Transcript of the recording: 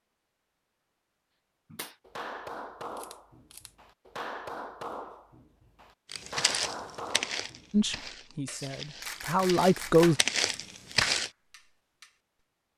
He said, how life goes.